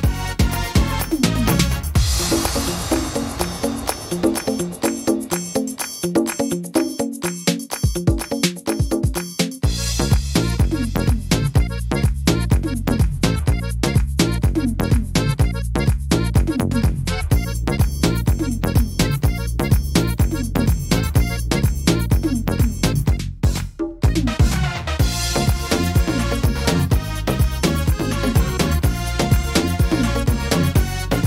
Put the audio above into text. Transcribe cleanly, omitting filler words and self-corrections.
(no speech)